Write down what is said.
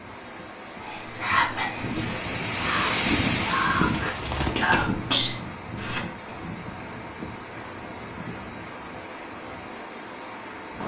This happens when you don't